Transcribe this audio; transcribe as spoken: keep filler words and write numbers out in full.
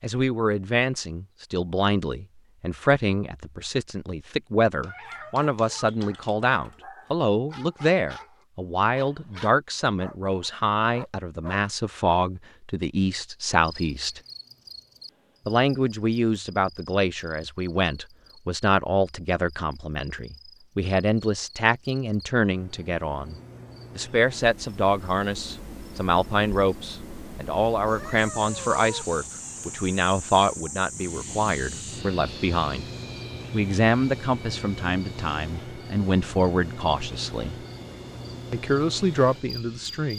As we were advancing, still blindly, and fretting at the persistently thick weather, one of us suddenly called out, "Hello, look there!" A wild, dark summit rose high out of the mass of fog to the east-southeast. The language we used about the glacier as we went was not altogether complimentary. We had endless tacking and turning to get on. The spare sets of dog harness, some alpine ropes, and all our crampons for ice work, which we now thought would not be required, were left behind. We examined the compass from time to time and went forward cautiously. I carelessly dropped the end of the string